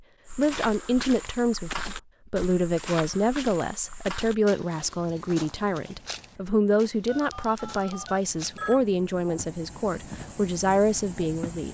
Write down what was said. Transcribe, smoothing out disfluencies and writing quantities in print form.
lived on intimate terms with him. But Ludovic was, nevertheless, a turbulent rascal and a greedy tyrant, of whom those who did not profit by his vices or the enjoyments of his court were desirous of being relieved.